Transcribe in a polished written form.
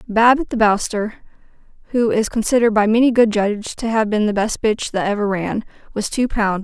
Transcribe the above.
Babbitt the Bouster, who is considered by many good judges to have been the best bitch that ever ran, was 2 pounds.